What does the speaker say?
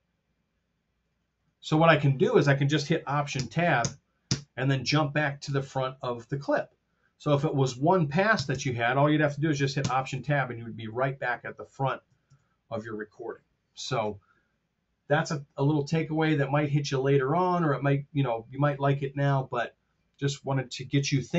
So what I can do is I can just hit Option Tab and then jump back to the front of the clip. So if it was one pass that you had, all you'd have to do is just hit Option Tab and you would be right back at the front of your recording. So that's a little takeaway that might hit you later on, or it might, you might like it now, but just wanted to get you thinking.